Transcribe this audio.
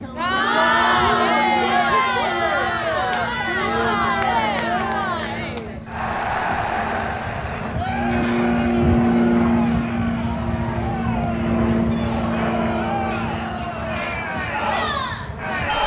(no speech)